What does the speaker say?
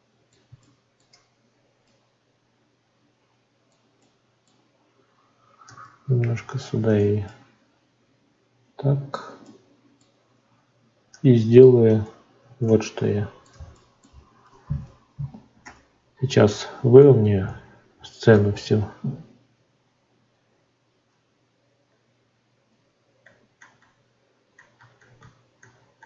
Немножко сюда и так. И сделаю вот что я. Сейчас выровняю сцену всю.